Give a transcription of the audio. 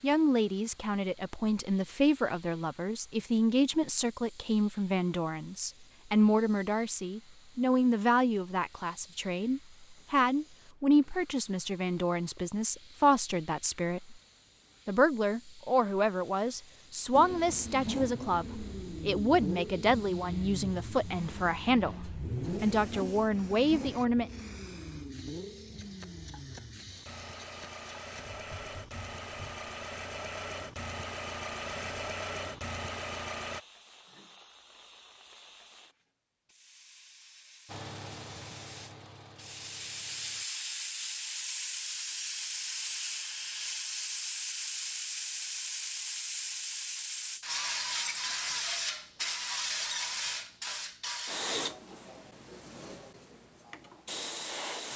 Young ladies counted it a point in the favour of their lovers if the engagement circlet came from Van Doren's, and Mortimer Darcy, knowing the value of that class of trade, had, when he purchased Mr. Van Doren's business, fostered that spirit. The burglar, or whoever it was, swung this statue as a club. It would make a deadly one, using the foot end for a handle. And Dr. Warren waved the ornament.